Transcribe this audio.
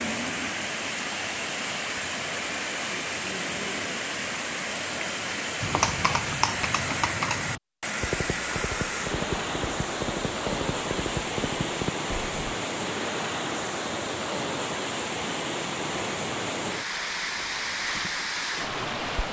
(no speech)